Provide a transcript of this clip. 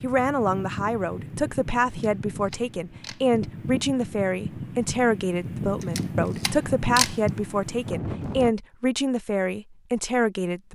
He ran along the high road, took the path he had before taken, and, reaching the ferry, interrogated the boatman.